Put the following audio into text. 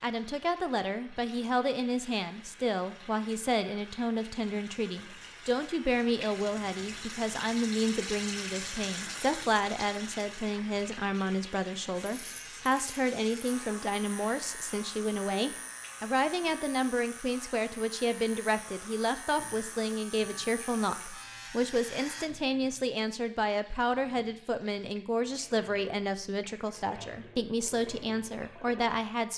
Adam took out the letter, but he held it in his hand, still, while he said in a tone of tender entreaty, "Don't you bear me ill will, Hetty, because I'm the means of bringing you this pain." "Zeph, lad," Adam said, putting his arm on his brother's shoulder, "hast heard anything from Dinah Morse since she went away?" Arriving at the number in Queen Square to which he had been directed, he left off whistling and gave a cheerful knock, which was instantaneously answered by a powder-headed footman in gorgeous livery and of symmetrical stature. "Think me slow to answer, or that I had